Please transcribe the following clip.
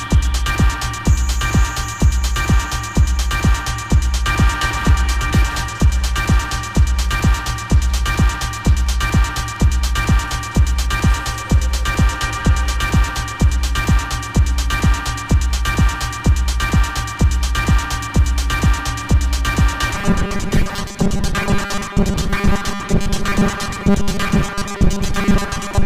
(no speech)